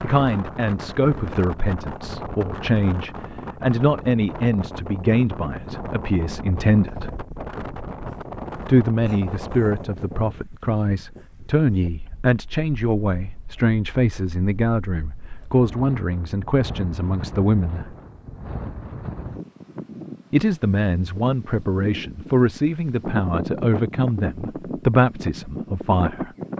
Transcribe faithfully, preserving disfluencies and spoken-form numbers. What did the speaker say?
the kind and scope of the repentance, or change, and not any end to be gained by it, appears intended. To the many the Spirit of the Prophet cries, "Turn ye, and change your way." Strange faces in the guard-room caused wonderings and questions amongst the women. It is the man's one preparation for receiving the power to overcome them, the baptism of fire.